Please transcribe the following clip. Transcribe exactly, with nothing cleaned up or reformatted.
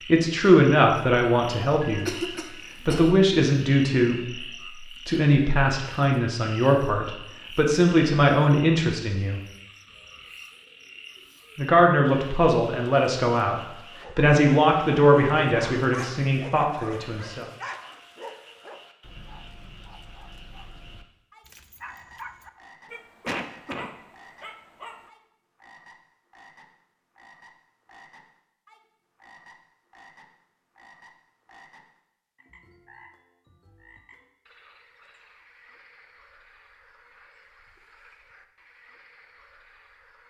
It's true enough that I want to help you, but the wish isn't due to, to any past kindness on your part, but simply to my own interest in you." The gardener looked puzzled and let us go out, but as he locked the door behind us, we heard him singing thoughtfully to himself.